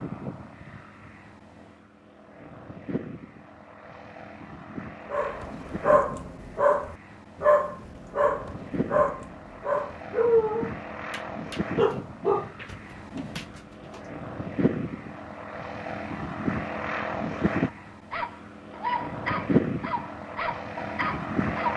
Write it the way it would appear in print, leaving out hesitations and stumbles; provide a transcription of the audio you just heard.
(no speech)